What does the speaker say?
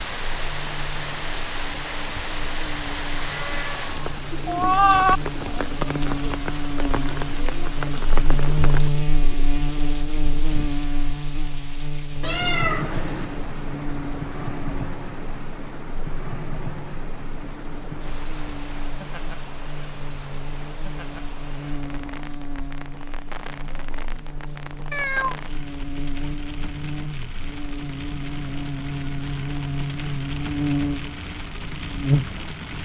(no speech)